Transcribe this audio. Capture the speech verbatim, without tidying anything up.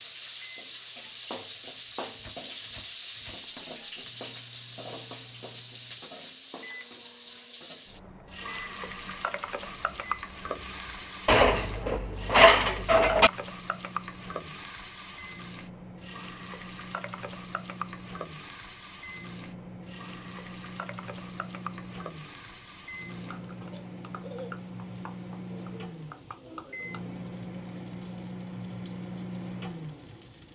(no speech)